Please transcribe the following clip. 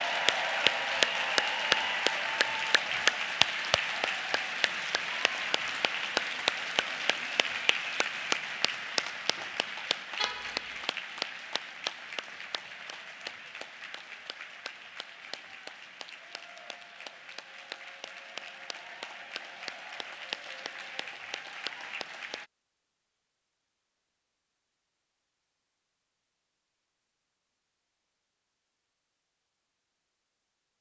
(no speech)